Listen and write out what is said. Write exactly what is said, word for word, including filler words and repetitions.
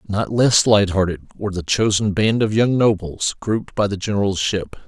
Not less lighthearted were the chosen band of young nobles grouped by the general's ship.